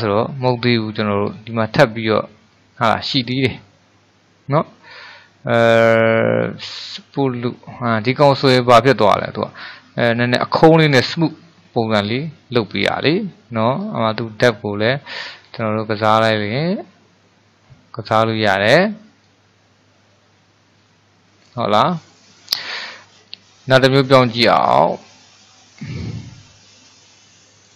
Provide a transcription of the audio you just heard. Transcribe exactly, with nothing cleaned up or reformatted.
So, Mogdi general, the Matabio, ah, she did no. Uh, Pulu, the council of Babia Dollar, and then a cone in a smooth Pogali, Lupiali, no, Amatu Depole, General Gazale, Casalu Yare. Hola. Not a new John Giao.